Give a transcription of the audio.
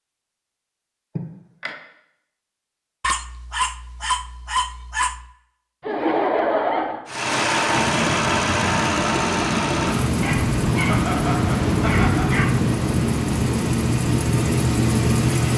(no speech)